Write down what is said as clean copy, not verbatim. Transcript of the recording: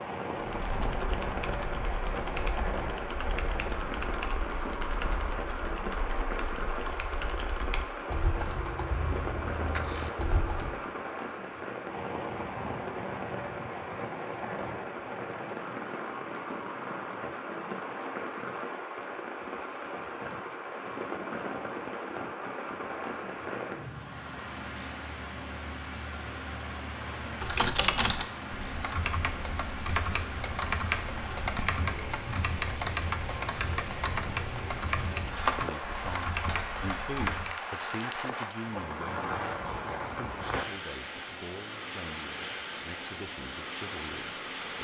Food had seen Printer Junior wearing a print display day at the ball of Glenmuir and exhibitions of chivalry.